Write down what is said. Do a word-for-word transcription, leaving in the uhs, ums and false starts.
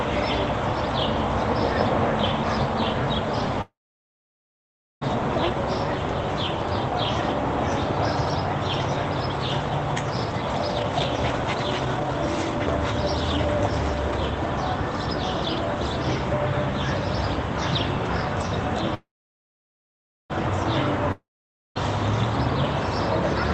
(no speech)